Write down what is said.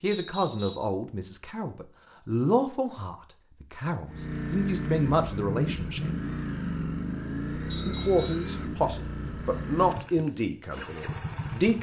He is a cousin of old Mrs. Carroll, but lawful heart, the Carrolls didn't used to make much of the relationship. In quarters, possible, but not in D Company. D